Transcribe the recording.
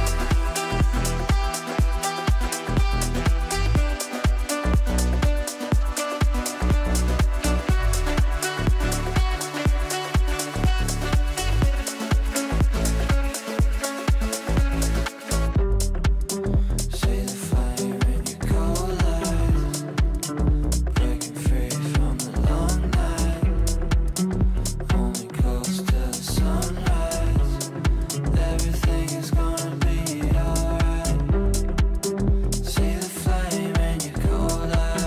(no speech)